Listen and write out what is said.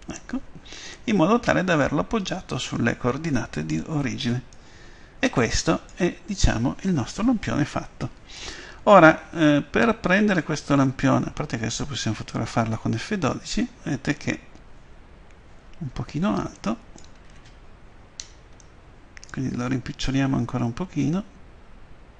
ecco, in modo tale da averlo appoggiato sulle coordinate di origine. E questo è, diciamo, il nostro lampione fatto. Ora, per prendere questo lampione, a parte che adesso possiamo fotografarlo con F12, vedete che è un pochino alto, quindi lo rimpiccioliamo ancora un pochino,